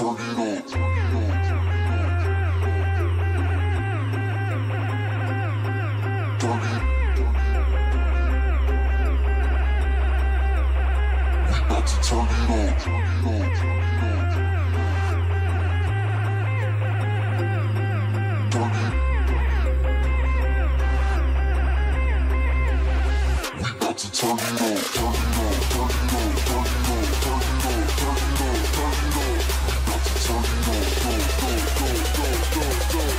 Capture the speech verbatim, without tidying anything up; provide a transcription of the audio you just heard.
(no speech)